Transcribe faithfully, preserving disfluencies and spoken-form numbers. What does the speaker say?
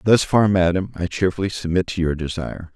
Thus far, madam, I cheerfully submit to your desire.